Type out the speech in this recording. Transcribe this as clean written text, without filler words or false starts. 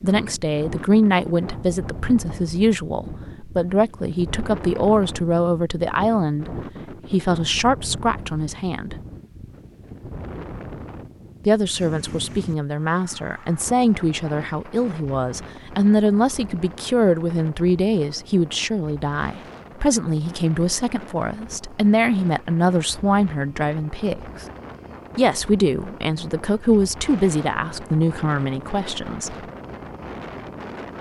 The next day, the Green Knight went to visit the princess as usual, but directly he took up the oars to row over to the island, he felt a sharp scratch on his hand. The other servants were speaking of their master, and saying to each other how ill he was, and that unless he could be cured within 3 days, he would surely die. Presently he came to a second forest, and there he met another swineherd driving pigs. "Yes, we do," answered the cook, who was too busy to ask the newcomer many questions.